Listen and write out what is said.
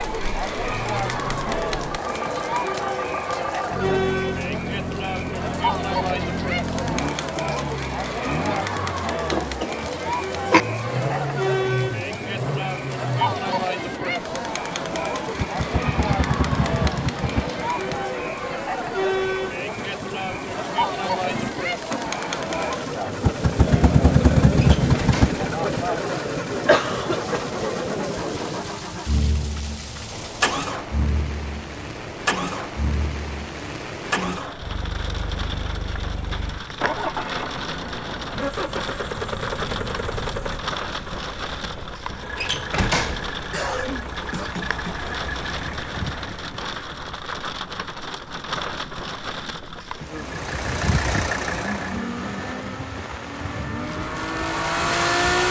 (no speech)